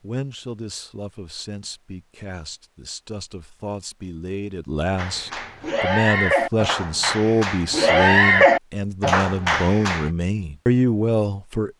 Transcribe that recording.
When shall this slough of sense be cast, this dust of thoughts be laid at last, the man of flesh and soul be slain, and the man of bone remain? Fare you well, for